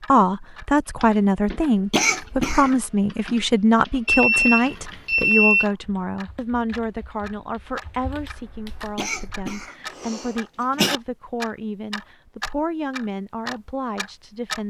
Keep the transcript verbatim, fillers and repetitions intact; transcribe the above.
Ah, that's quite another thing. But promise me, if you should not be killed tonight, that you will go tomorrow. Monsieur the Cardinal are forever seeking quarrels with them, and for the honor of the corps even, the poor young men are obliged to defend